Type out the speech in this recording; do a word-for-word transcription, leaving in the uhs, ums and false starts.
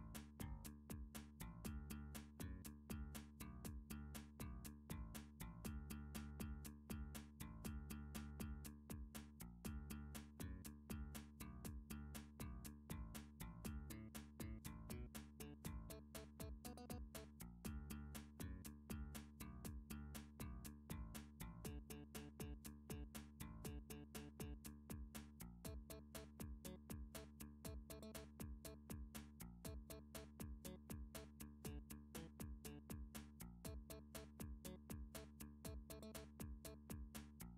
(no speech)